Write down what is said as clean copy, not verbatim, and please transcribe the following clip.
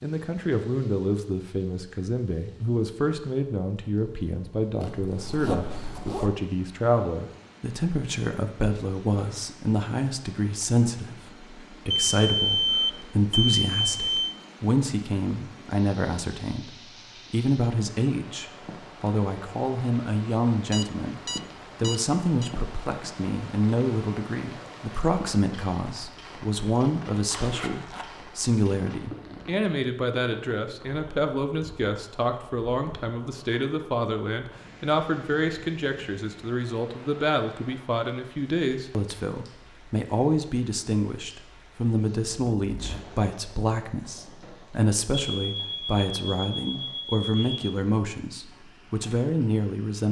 In the country of Lunda lives the famous Cazimbe, who was first made known to Europeans by Dr. Lacerda, the Portuguese traveler. The temperature of Bedloe was, in the highest degree, sensitive, excitable, enthusiastic. Whence he came, I never ascertained, even about his age. Although I call him a young gentleman, there was something which perplexed me in no little degree. The proximate cause was one of especial singularity. Animated by that address, Anna Pavlovna's guests talked for a long time of the state of the fatherland and offered various conjectures as to the result of the battle to be fought in a few days. Charlottesville may always be distinguished from the medicinal leech by its blackness, and especially by its writhing or vermicular motions, which very nearly resemble